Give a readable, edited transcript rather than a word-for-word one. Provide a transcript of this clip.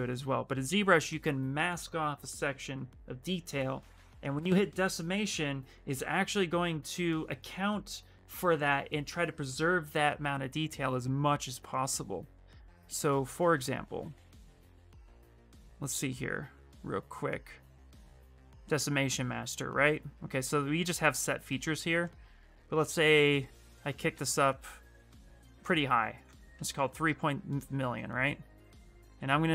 it as well. But in ZBrush, you can mask off a section of detail, and when you hit decimation, it's actually going to account for that and try to preserve that amount of detail as much as possible. So for example, let's see here real quick. Decimation master, right? Okay, so we just have set features here, but let's say I kick this up pretty high. It's called 3 million, right? And I'm going to